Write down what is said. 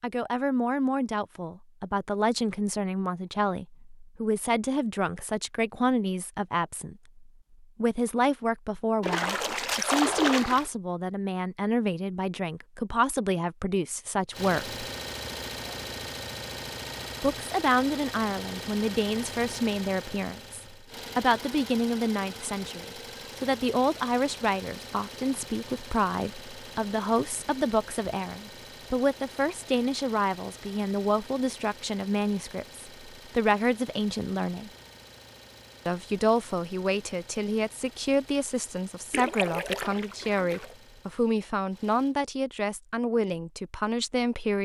I grow ever more and more doubtful about the legend concerning Monticelli, who is said to have drunk such great quantities of absinthe. With his life work before one, it seems to me impossible that a man enervated by drink could possibly have produced such work. Books abounded in Ireland when the Danes first made their appearance, about the beginning of the 9th century, so that the old Irish writers often speak with pride of the hosts of the Books of Erin. But with the first Danish arrivals began the woeful destruction of manuscripts, the records of ancient learning. Of Udolpho he waited till he had secured the assistance of several of the condottieri, of whom he found none that he addressed unwilling to punish the imperial